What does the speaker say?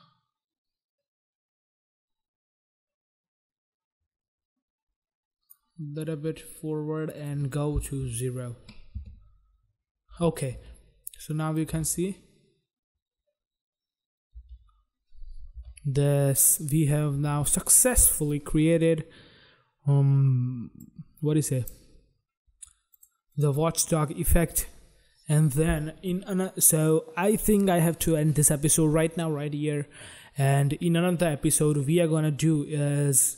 little bit forward and go to 0. Okay, so now you can see this. We have now successfully created the watchdog effect. And then so I think I have to end this episode right now, right here. And in another episode we are gonna do is